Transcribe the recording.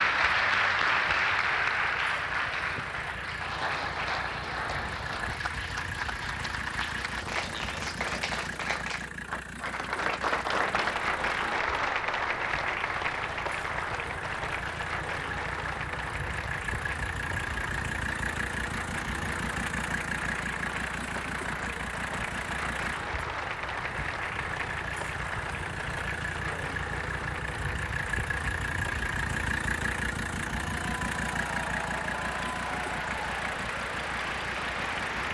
(no speech)